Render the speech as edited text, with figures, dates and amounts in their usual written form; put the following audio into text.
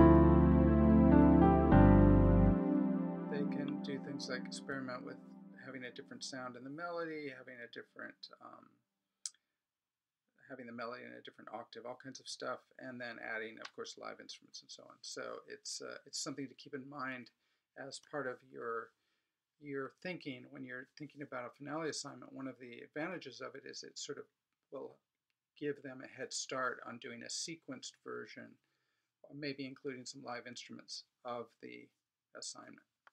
They can do things like experiment with having a different sound in the melody, having a different having the melody in a different octave, all kinds of stuff, and then adding, of course, live instruments and so on. So it's something to keep in mind as part of your thinking when you're thinking about a finale assignment. One of the advantages of it is it sort of will give them a head start on doing a sequenced version, or maybe including some live instruments of the assignment.